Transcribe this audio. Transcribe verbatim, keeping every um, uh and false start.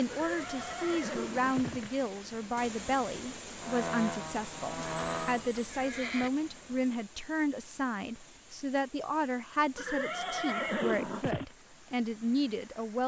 in order to seize her round the gills or by the belly, was unsuccessful. At the decisive moment Grim had turned aside, so that the otter had to set its teeth where it could, and it needed a well